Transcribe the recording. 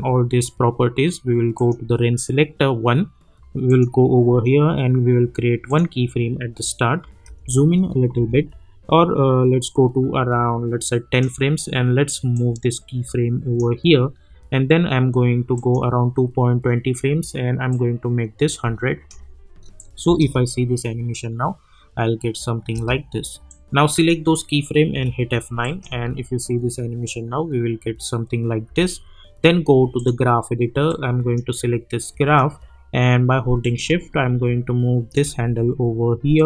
all these properties, we will go to the range selector 1. We will go over here and we will create one keyframe at the start, zoom in a little bit, or let's go to around, let's say 10 frames, and let's move this keyframe over here. And then I'm going to go around 2.20 frames and I'm going to make this 100. So if I see this animation now, I'll get something like this. Now select those keyframe and hit F9, and if you see this animation now, we will get something like this. Then go to the graph editor. I'm going to select this graph, and by holding shift I'm going to move this handle over here